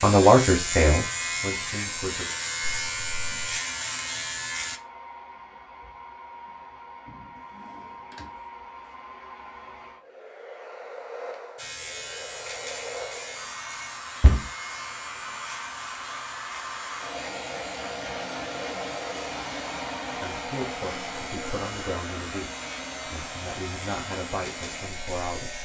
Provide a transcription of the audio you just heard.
On a larger scale, when change was pulled pork to be put on the grill in a week, and that we have not had a bite for 24 hours.